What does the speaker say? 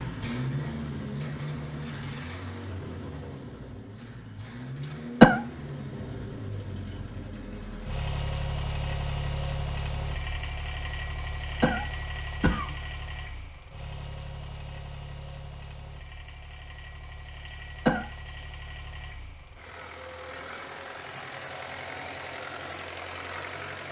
(no speech)